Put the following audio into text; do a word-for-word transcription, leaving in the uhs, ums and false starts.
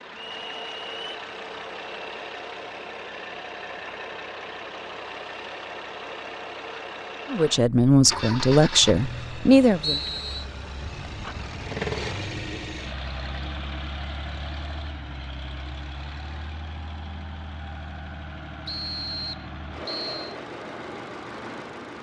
Which Edmund was going to lecture. Neither of them.